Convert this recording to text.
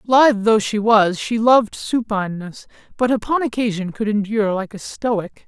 Lithe though she was, she loved supineness, but upon occasion could endure like a stoic.